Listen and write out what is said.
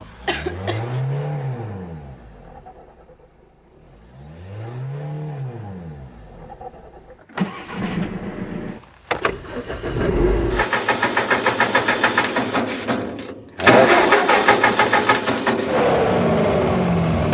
(no speech)